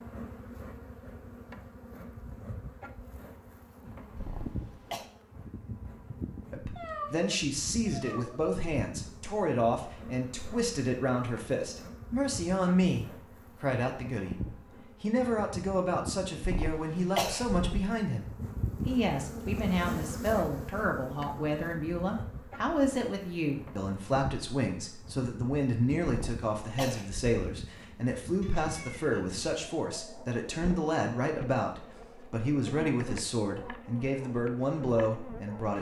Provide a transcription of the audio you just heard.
Then she seized it with both hands, tore it off, and twisted it round her fist. "Mercy on me!" cried out the goody. "He never ought to go about such a figure when he left so much behind him." "Yes, we've been having a spell of terrible hot weather in Beulah. How is it with you?" And flapped its wings so that the wind nearly took off the heads of the sailors, and it flew past the fir with such force that it turned the lad right about. But he was ready with his sword, and gave the bird one blow and brought it